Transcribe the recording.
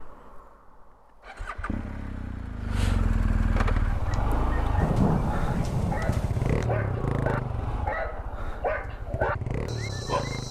(no speech)